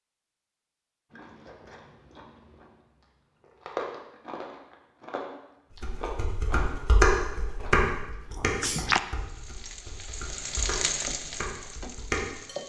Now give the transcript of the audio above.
(no speech)